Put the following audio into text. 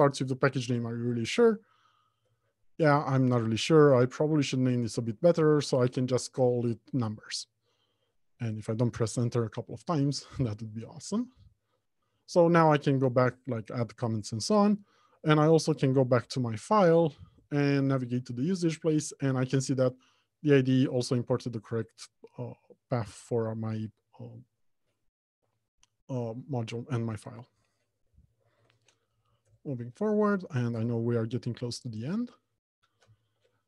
starts with the package name. Are you really sure? Yeah, I'm not really sure. I probably should name this a bit better, so I can just call it numbers. And if I don't press enter a couple of times, that would be awesome. So now I can go back, like add comments and so on. And I also can go back to my file and navigate to the usage place. And I can see that the IDE also imported the correct path for my module and my file. Moving forward, and I know we are getting close to the end.